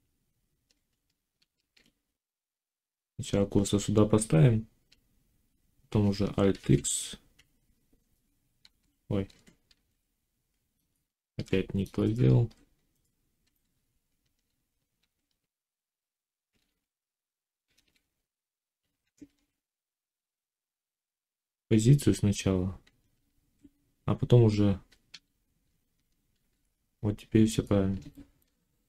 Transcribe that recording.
Сначала курсор сюда поставим, потом уже Alt-X. Ой, опять не то сделал. Позицию сначала, а потом уже вот теперь все правильно.